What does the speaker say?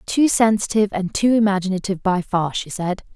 Too sensitive and too imaginative by far, she said.